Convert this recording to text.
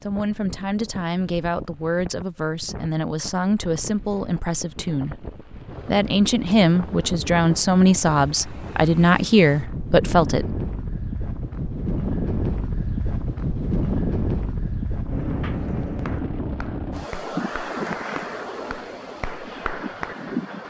Someone from time to time gave out the words of a verse, and then it was sung to a simple, impressive tune. That ancient hymn, which has drowned so many sobs, I did not hear, but felt it.